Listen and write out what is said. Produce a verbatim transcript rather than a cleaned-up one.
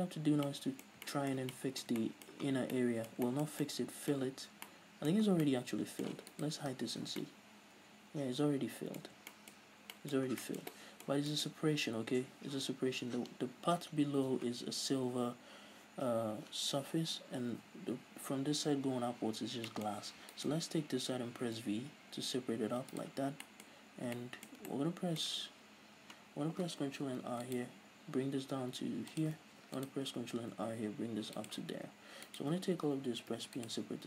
What I have to do now is to try and then fix the inner area. Well, not fix it, fill it. I think it's already actually filled. Let's hide this and see. Yeah, it's already filled. It's already filled. But it's a separation, okay? It's a separation. The, the part below is a silver uh, surface, and the, from this side going upwards is just glass. So let's take this side and press V to separate it up like that. And we're gonna press, we're gonna press Control and R here. Bring this down to here. I'm gonna press Control and R here. Bring this up to there. So I'm gonna take all of this, press P and separate